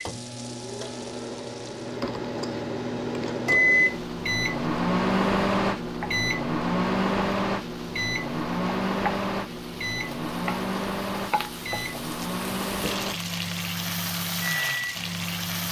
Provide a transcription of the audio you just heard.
(no speech)